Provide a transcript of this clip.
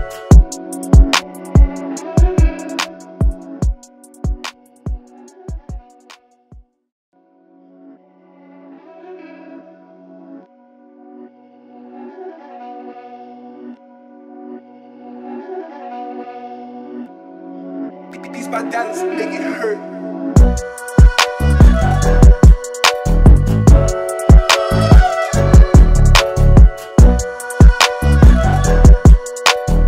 These my dollars make it hurt.